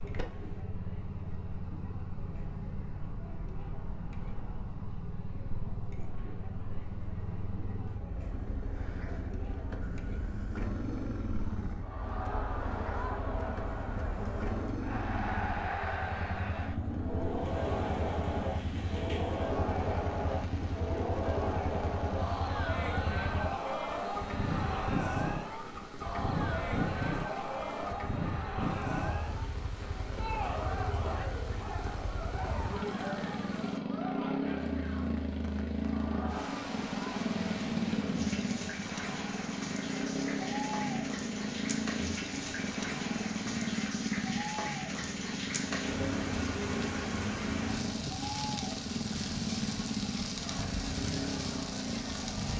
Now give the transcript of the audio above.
(no speech)